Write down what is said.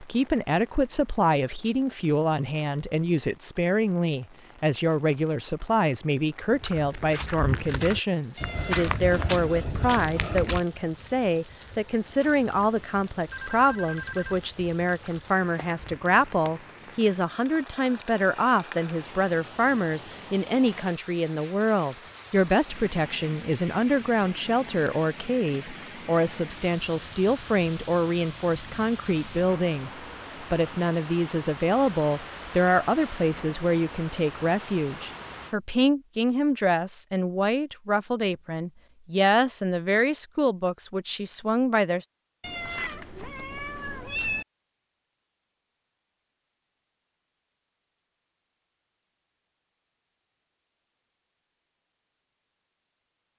Keep an adequate supply of heating fuel on hand and use it sparingly, as your regular supplies may be curtailed by storm conditions. It is therefore with pride that one can say that considering all the complex problems with which the American farmer has to grapple, he is 100 times better off than his brother farmers in any country in the world. Your best protection is an underground shelter or cave, or a substantial steel-framed or reinforced concrete building. But if none of these is available, there are other places where you can take refuge. Her pink gingham dress and white ruffled apron, yes, and the very school books which she swung by their